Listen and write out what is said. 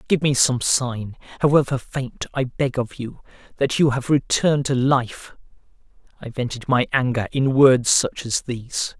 Give me some sign, however faint, I beg of you, that you have returned to life." I vented my anger in words such as these.